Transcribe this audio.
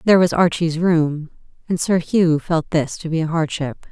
There was Archie's room, and Sir Hugh felt this to be a hardship.